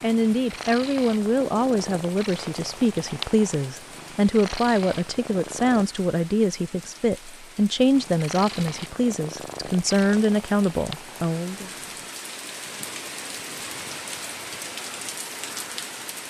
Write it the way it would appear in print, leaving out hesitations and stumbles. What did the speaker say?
And indeed, everyone will always have the liberty to speak as he pleases, and to apply what articulate sounds to what ideas he thinks fit, and change them as often as he pleases, concerned and accountable, old